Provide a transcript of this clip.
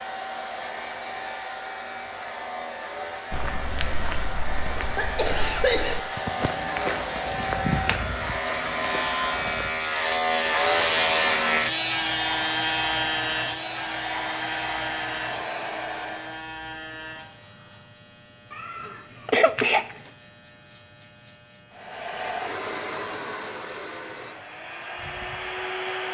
(no speech)